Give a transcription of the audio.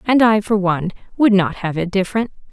and I, for one, would not have it different.